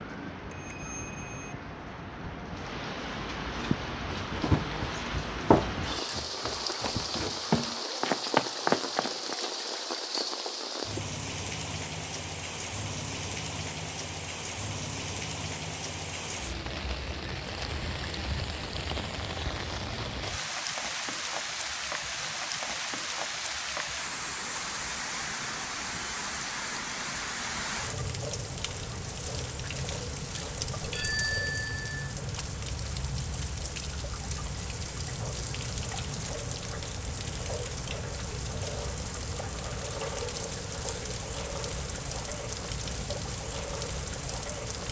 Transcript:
(no speech)